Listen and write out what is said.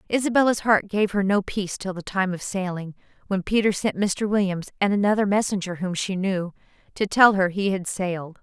Isabella's heart gave her no peace till the time of sailing, when Peter sent Mr. Williams and another messenger whom she knew to tell her he had sailed.